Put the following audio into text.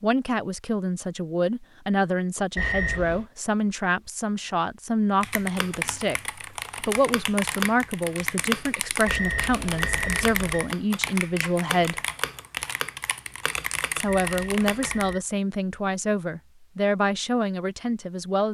One cat was killed in such a wood, another in such a hedgerow, some entrapped, some shot, some knocked on the head with a stick. But what was most remarkable was the different expression of countenance observable in each individual head. However, will never smell the same thing twice over, thereby showing a retentive as well as